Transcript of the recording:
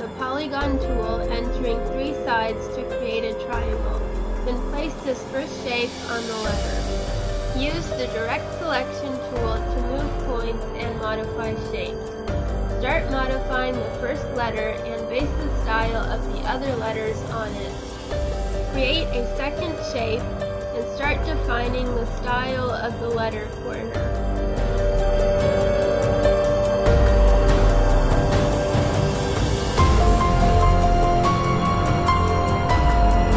the polygon tool, entering 3 sides to create a triangle. Then place this first shape on the lever. Use the direct selection tool to move points and modify shapes. Start modifying the first letter and base the style of the other letters on it. Create a second shape and start defining the style of the letter corner.